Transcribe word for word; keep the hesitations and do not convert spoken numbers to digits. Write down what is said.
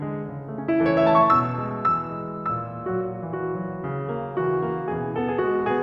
(no speech)